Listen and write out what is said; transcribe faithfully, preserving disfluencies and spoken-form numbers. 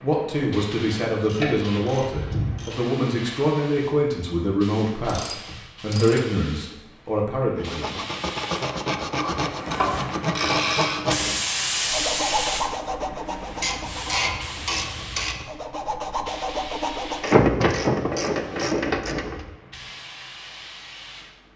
What too was to be said of the figures on the water, of the woman's extraordinary acquaintance with the remote past, and her ignorance, or apparent ignorance.